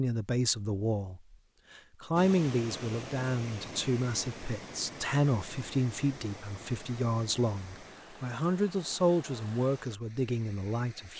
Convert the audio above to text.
near the base of the wall. Climbing these will look down into two massive pits, 10 or 15 feet deep and 50 yards long, where hundreds of soldiers and workers were digging in the light of